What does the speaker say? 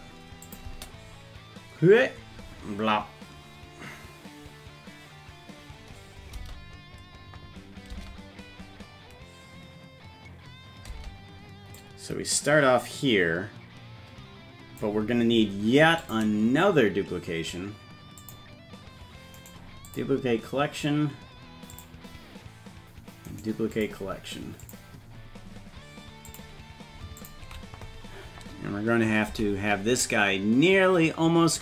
เฮ้ยหลับSo we start off here, but we're going to need yet another duplication. Duplicate collection. Duplicate collection. And we're going to have this guy nearly almost